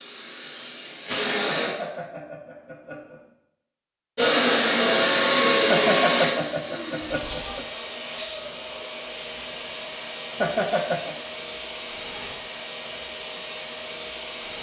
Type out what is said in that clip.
(no speech)